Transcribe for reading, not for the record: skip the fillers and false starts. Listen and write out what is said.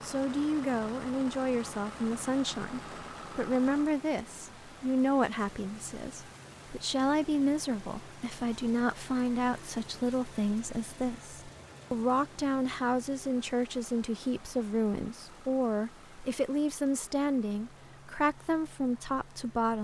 So do you go and enjoy yourself in the sunshine. But remember this, you know what happiness is. But shall I be miserable if I do not find out such little things as this? Rock down houses and churches into heaps of ruins, or, if it leaves them standing, crack them from top to bottom.